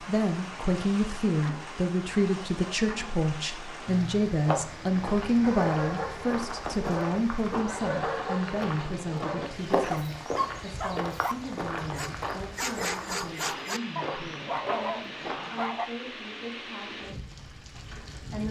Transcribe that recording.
Then, quaking with fear, they retreated to the church porch, and Jabez, uncorking the bottle, first took a long pull himself, and then presented it to his wife. As far as he had been aware, and